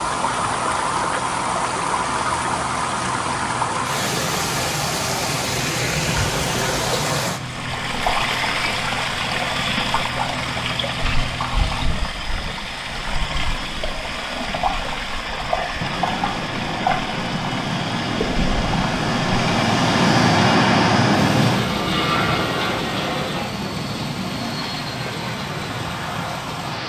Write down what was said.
(no speech)